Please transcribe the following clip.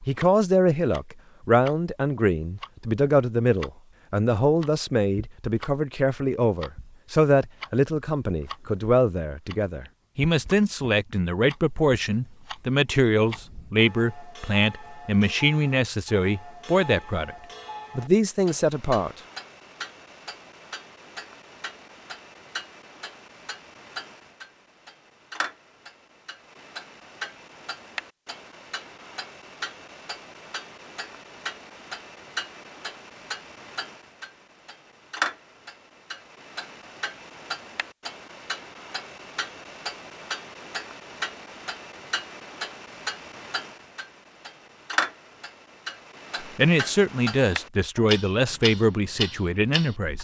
He caused there a hillock, round and green, to be dug out of the middle, and the hole thus made to be covered carefully over, so that a little company could dwell there together. He must then select in the right proportion the materials, labor, plant, and machinery necessary for that product. But these things set apart, and it certainly does destroy the less favorably situated enterprises.